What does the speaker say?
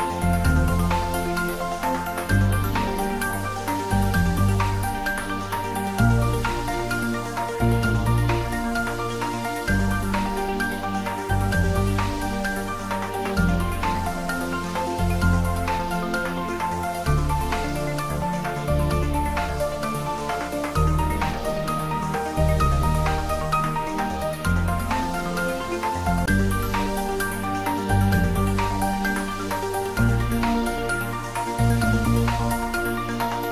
(no speech)